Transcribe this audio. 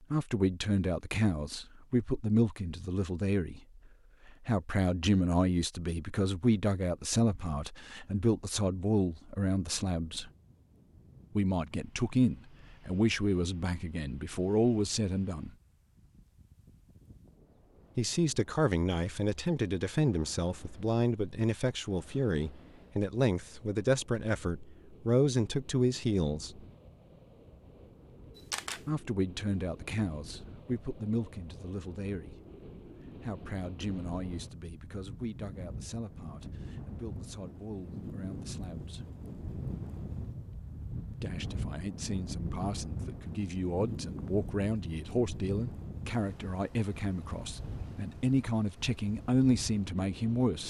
After we'd turned out the cows, we put the milk into the little dairy. How proud Jim and I used to be because we dug out the cellar part and built the sod wall around the slabs. We might get took in and wish we was back again before all was said and done. He seized a carving knife and attempted to defend himself with blind but ineffectual fury, and at length, with a desperate effort, rose and took to his heels. After we'd turned out the cows, we put the milk into the little dairy. How proud Jim and I used to be because we dug out the cellar part and built the sod wall around the slabs. Dashed if I had seen some parsons that could give you odds and walk round you at horse dealing. Character I ever came across, and any kind of checking only seemed to make him worse.